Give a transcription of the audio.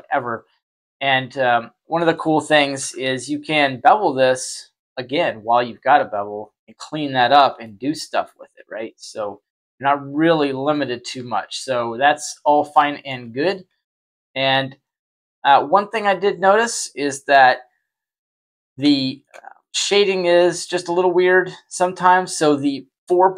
ever. And one of the cool things is you can bevel this again while you've got a bevel and clean that up and do stuff with it, right? So you're not really limited too much. So that's all fine and good. And one thing I did notice is that the shading is just a little weird sometimes. So the 4